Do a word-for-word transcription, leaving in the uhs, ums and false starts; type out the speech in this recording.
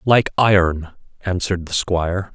"Like iron," answered the squire.